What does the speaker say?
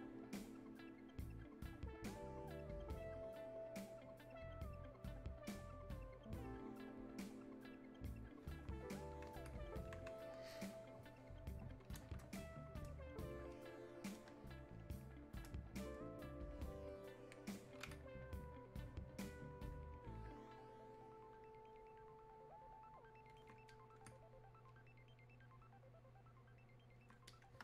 (no speech)